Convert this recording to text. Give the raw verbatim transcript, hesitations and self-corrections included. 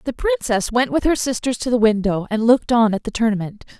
The princess went with her sisters to the window and looked on at the tournament.